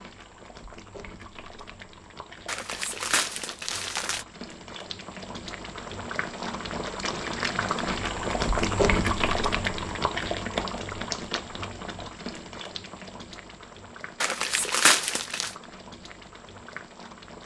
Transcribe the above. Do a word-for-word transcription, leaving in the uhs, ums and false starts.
(no speech)